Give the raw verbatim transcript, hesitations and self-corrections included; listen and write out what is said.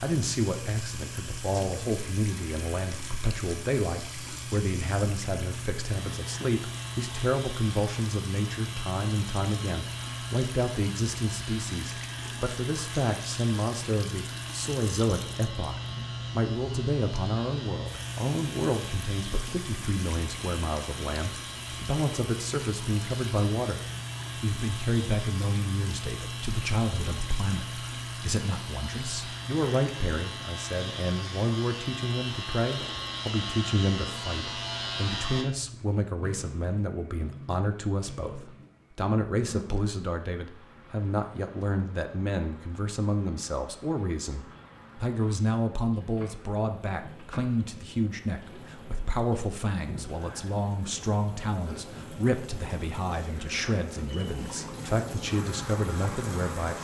I didn't see what accident could befall a whole community in a land of perpetual daylight, where the inhabitants had no fixed habits of sleep. These terrible convulsions of nature, time and time again, wiped out the existing species. But for this fact, some monster of the Saurozoic epoch might rule today upon our own world. Our own world contains but fifty-three million square miles of land, the balance of its surface being covered by water. We have been carried back a million years, David, to the childhood of the planet. Is it not wondrous? You are right, Perry, I said, and while you are teaching them to pray, I'll be teaching them to fight. And between us, we'll make a race of men that will be an honor to us both. Dominant race of Pellucidar, David, have not yet learned that men converse among themselves, or reason. Tiger was now upon the bull's broad back, clinging to the huge neck, with powerful fangs, while its long, strong talons ripped the heavy hide into shreds and ribbons. The fact that she had discovered a method whereby